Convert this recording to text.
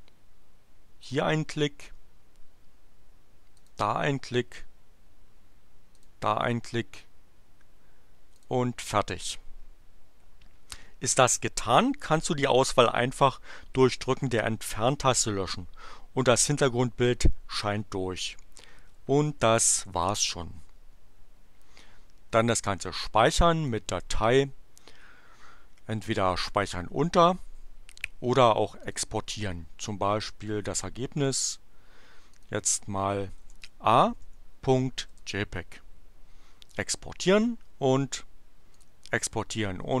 Hier ein Klick, da ein Klick, da ein Klick und fertig. Ist das getan, kannst du die Auswahl einfach durch Drücken der Entferntaste löschen und das Hintergrundbild scheint durch. Und das war's schon. Dann das Ganze speichern mit Datei, entweder speichern unter oder auch exportieren. Zum Beispiel das Ergebnis jetzt mal a.jpg. Exportieren und exportieren.